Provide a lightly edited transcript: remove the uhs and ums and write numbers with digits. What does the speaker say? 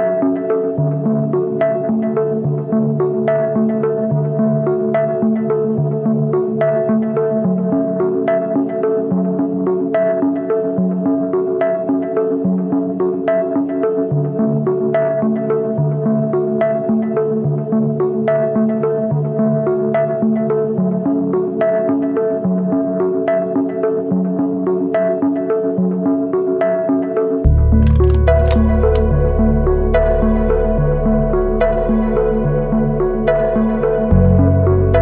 (no speech)